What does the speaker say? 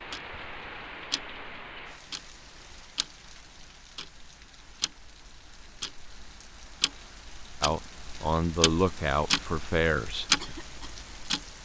Out on the lookout for fares.